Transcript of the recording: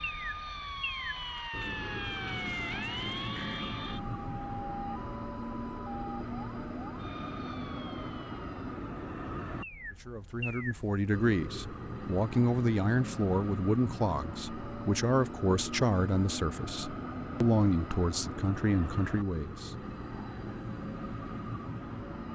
Of 340 degrees, walking over the iron floor with wooden clogs, which are of course charred on the surface, longing towards the country and country ways.